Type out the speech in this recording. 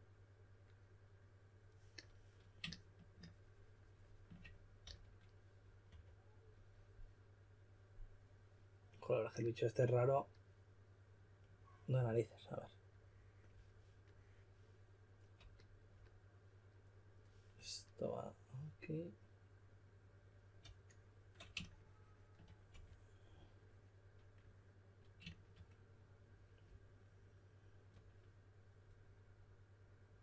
Joder, el bicho este es raro. No narices, a ver. Esto va aquí.